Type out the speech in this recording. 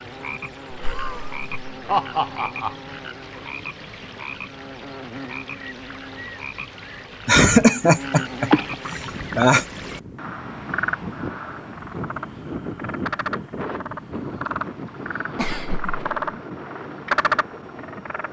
Ah.